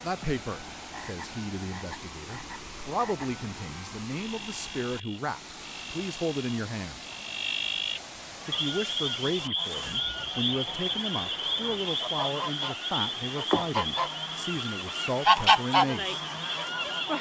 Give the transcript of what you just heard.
That paper, says he to the investigator, probably contains the name of the spirit who rapped. Please hold it in your hand. If you wish for gravy for them, when you have taken them up, stir a little flour into the fat they were fried in. Season it with salt, pepper, and mace.